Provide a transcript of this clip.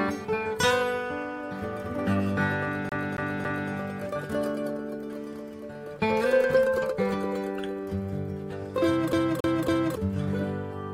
(no speech)